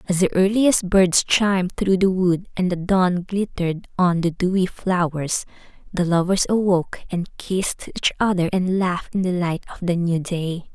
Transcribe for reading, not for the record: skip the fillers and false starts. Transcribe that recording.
As the earliest birds chimed through the wood and the dawn glittered on the dewy flowers, the lovers awoke and kissed each other and laughed in the light of the new day.